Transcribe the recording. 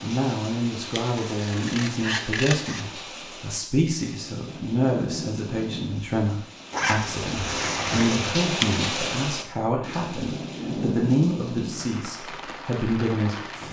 Now an indescribable uneasiness possessed me, a species of nervous hesitation and tremor. Accident, and it occurred to me to ask how it happened that the name of the deceased had been given as